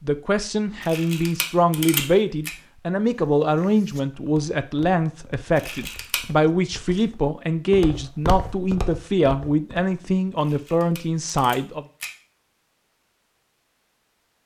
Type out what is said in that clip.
The question having been strongly debated, an amicable arrangement was at length effected, by which Filippo engaged not to interfere with anything on the Florentine side of